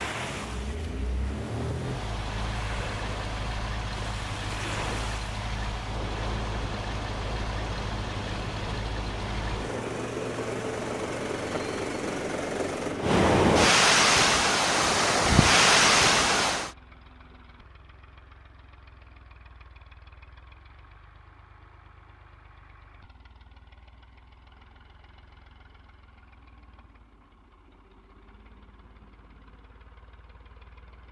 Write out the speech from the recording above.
(no speech)